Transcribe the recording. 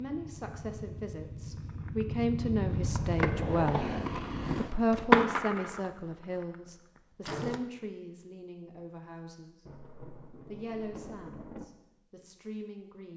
Many successive visits, we came to know his stage well. The purple semicircle of hills, the slim trees leaning over houses, the yellow sands, the streaming green